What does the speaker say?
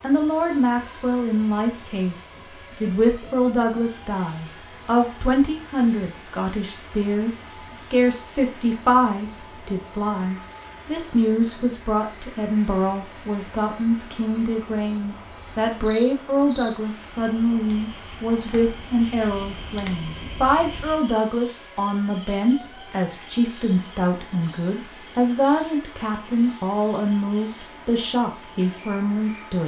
And the Lord Maxwell in like case did with Earl Douglas die. Of 20,000 Scottish spears, scarce 55 did fly. This news was brought to Edinburgh, where Scotland's king did reign, that brave Earl Douglas suddenly was with an arrow slain. Bides Earl Douglas on the bent, as chieftain stout and good, as valiant captain all unmoved, the shock he firmly stood.